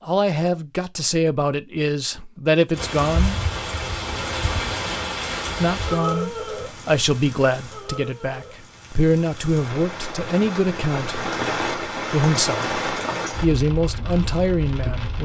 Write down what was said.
All I have got to say about it is that if it's gone, not gone, I shall be glad to get it back. Appear not to have worked to any good account for himself. He is a most untiring man.